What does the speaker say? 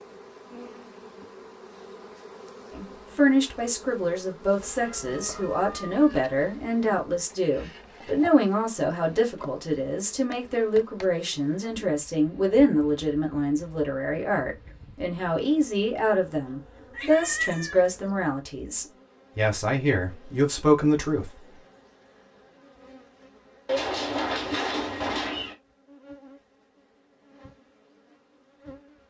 furnished by scribblers of both sexes, who ought to know better, and doubtless do, but knowing also how difficult it is to make their lucubrations interesting within the legitimate lines of literary art, and how easy out of them, thus transgress the moralities. Yes, I hear. You have spoken the truth.